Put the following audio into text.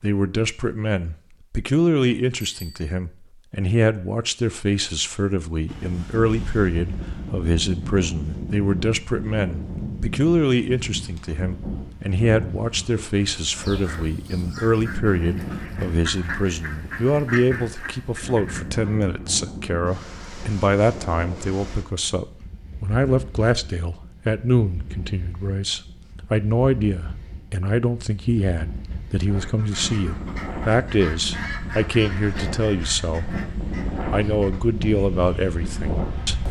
They were desperate men, peculiarly interesting to him, and he had watched their faces furtively in the early period of his imprisonment. They were desperate men, peculiarly interesting to him, and he had watched their faces furtively in the early period of his imprisonment. "We ought to be able to keep afloat for 10 minutes, said Kara, "and by that time they will pick us up." "When I left Glassdale at noon," continued Bryce, "I'd no idea, and I don't think he had, that he was coming to see you. Fact is, I came here to tell you so. I know a good deal about everything."